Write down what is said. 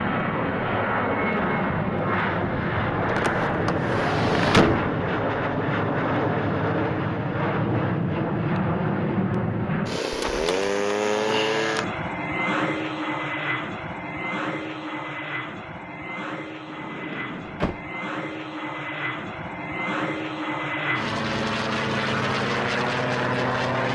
(no speech)